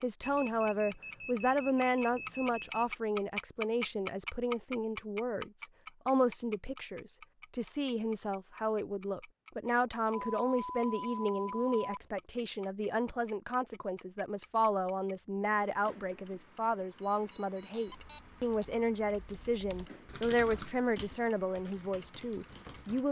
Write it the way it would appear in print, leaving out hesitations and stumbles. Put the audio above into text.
His tone, however, was that of a man not so much offering an explanation as putting a thing into words, almost into pictures, to see himself how it would look. But now Tom could only spend the evening in gloomy expectation of the unpleasant consequences that must follow on this mad outbreak of his father's long-smothered hate. With energetic decision, though there was tremor discernible in his voice too, "You will